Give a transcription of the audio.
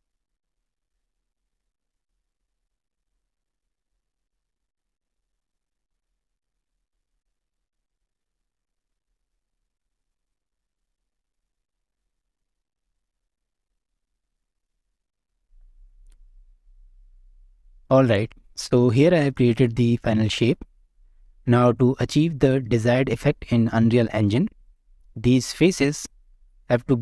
Alright, so here I have created the final shape. Now to achieve the desired effect in Unreal Engine, these faces have to